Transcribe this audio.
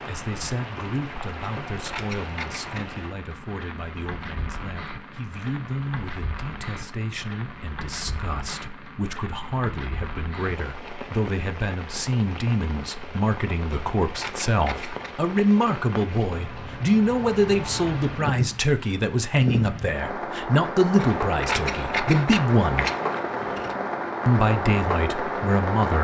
As they sat grouped about their spoil in the scanty light afforded by the old man's lamp, he viewed them with a detestation and disgust which could hardly have been greater, though they had been obscene demons marketing the corpse itself. "A remarkable boy! Do you know whether they've sold the prize turkey that was hanging up there? Not the little prize turkey, the big one." By daylight, where a mother